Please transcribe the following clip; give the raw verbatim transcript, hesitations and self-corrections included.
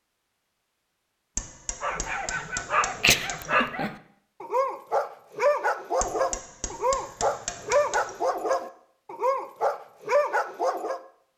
(no speech)